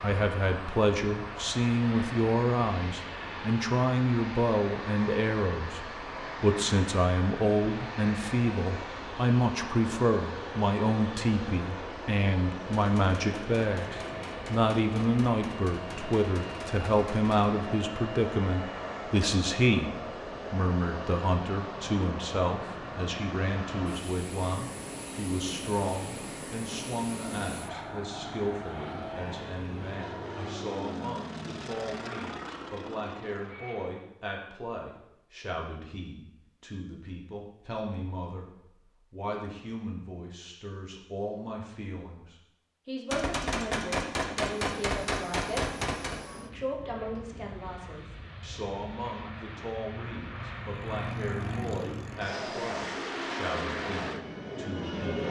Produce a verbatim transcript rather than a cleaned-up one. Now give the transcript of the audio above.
I have had pleasure seeing with your eyes and trying your bow and arrows, but since I am old and feeble, I much prefer my own teepee and my magic bag. Not even the nightbird twittered to help him out of his predicament. This is he, murmured the hunter to himself as he ran to his wigwam. He was strong and swung the axe as skillfully as any man. I saw among the tall trees a black-haired boy at play, shouted he to the people. Tell me, mother, why the human voice stirs all my feelings. His voice is humorous, but in state of market, he croaked among his canvases. Saw among the tall reeds a black-haired boy at play, shouted he to the people.